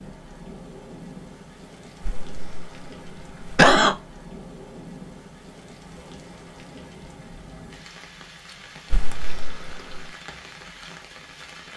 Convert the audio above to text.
(no speech)